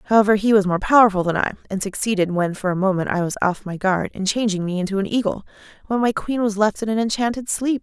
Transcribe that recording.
However, he was more powerful than I, and succeeded when for a moment I was off my guard in changing me into an eagle, when my queen was left in an enchanted sleep.